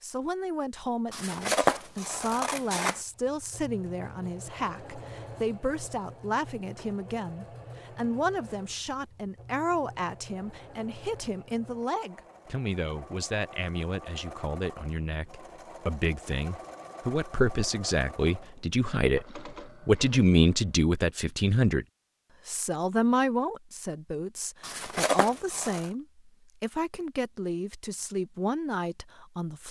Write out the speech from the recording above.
So when they went home at night and saw the lad still sitting there on his hack, they burst out laughing at him again, and one of them shot an arrow at him and hit him in the leg. Tell me though, was that amulet, as you called it, on your neck a big thing? For what purpose exactly did you hide it? What did you mean to do with that 1,500? Sell them I won't, said Boots, but all the same, if I can get leave to sleep one night on the